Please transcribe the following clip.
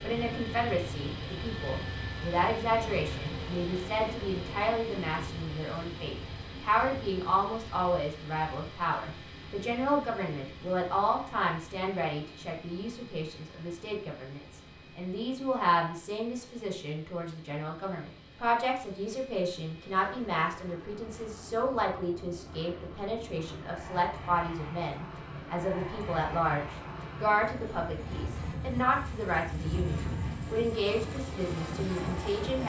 But in a confederacy, the people, without exaggeration, may be said to be entirely the masters of their own fate, power being almost always the rival of power. The general government will at all times stand ready to check the usurpations of the State governments, and these will have the same disposition towards the general government. Projects of usurpation cannot be masked under pretenses so likely to escape the penetration of select bodies of men, as of the people at large. Regard to the public peace, and not to the rights of the Union, would engage the citizens to whom contagion